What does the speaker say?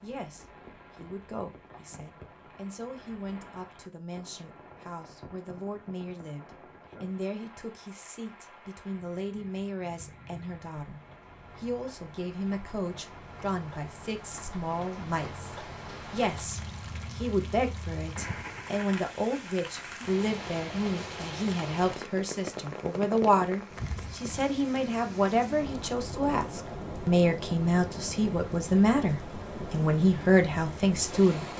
Yes, he would go, he said. And so he went up to the mansion house where the Lord Mayor lived, and there he took his seat between the Lady Mayoress and her daughter. He also gave him a coach drawn by 6 small mice. Yes, he would beg for it, and when the old witch who lived there knew that he had helped her sister over the water, she said he might have whatever he chose to ask. The mayor came out to see what was the matter, and when he heard how things stood